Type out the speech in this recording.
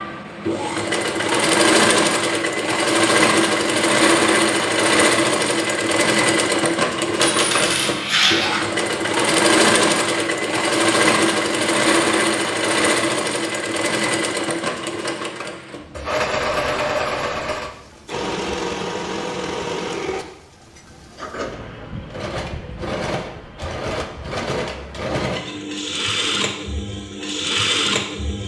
(no speech)